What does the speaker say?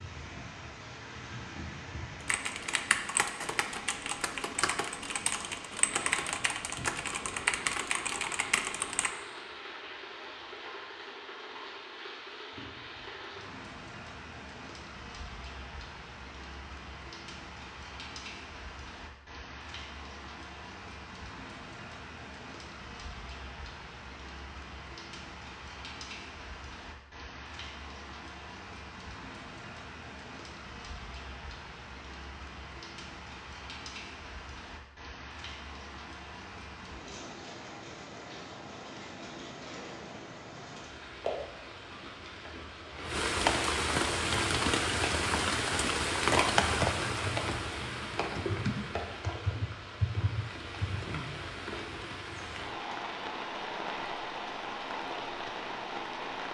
(no speech)